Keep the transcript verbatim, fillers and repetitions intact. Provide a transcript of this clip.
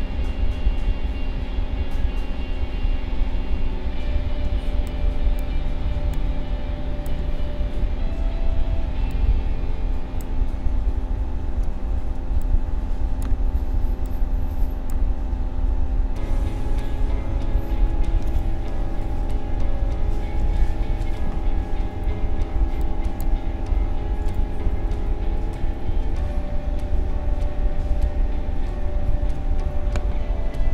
(no speech)